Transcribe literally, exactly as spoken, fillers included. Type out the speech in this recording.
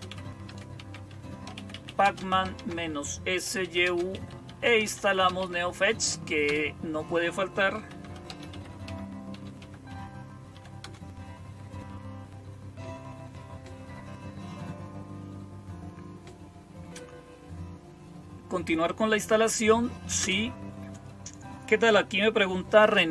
Pacman -S Y U e instalamos NeoFetch, que no puede faltar. Continuar con la instalación, sí. ¿Qué tal? Aquí me pregunta René.